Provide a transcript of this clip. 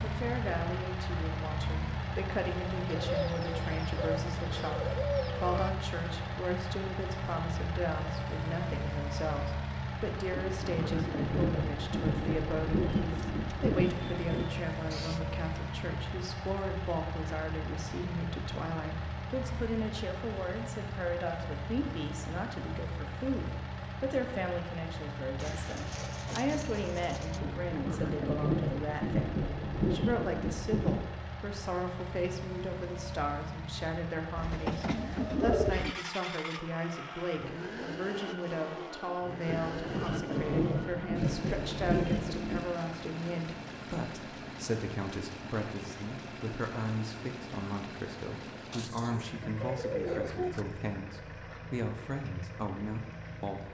The fair valley of Two are watching, the cutting into Hitchin where the train traverses the chalk, called on church where it stood with its promise of dells, with nothing in themselves, but dearer stages in the pilgrimage towards the abode of peace. They waited for the other tram by the Roman Catholic Church, whose florid bulk was already receding into twilight. Wicks put in a cheerful word, said prairie dogs were queen beasts, not to be good for food, but their family connections were against them. I asked what he meant, and he grinned and said they belonged to the rat family. She wrote like a sibyl. Her sorrowful face moved over the stars and shattered their harmonies. Last night he saw her with the eyes of Blake, a virgin widow, tall, veiled, consecrated, with her hands stretched out against an everlasting wind. "But," said the Countess breathlessly, with her eyes fixed on Monte Cristo, whose arm she convulsively pressed with both hands, "we are friends, are we not? All